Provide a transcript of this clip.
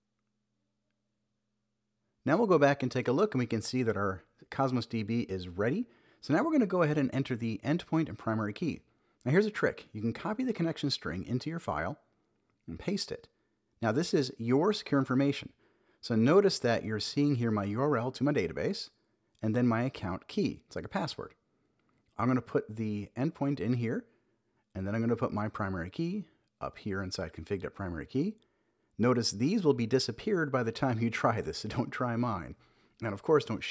Now we'll go back and take a look, and we can see that our Cosmos DB is ready. So now we're going to go ahead and enter the endpoint and primary key. Now here's a trick. You can copy the connection string into your file and paste it. Now this is your secure information. So notice that you're seeing here my URL to my database and then my account key. It's like a password. I'm going to put the endpoint in here, and then I'm going to put my primary key up here inside config.primary key. Notice these will be disappeared by the time you try this, so don't try mine. And of course, don't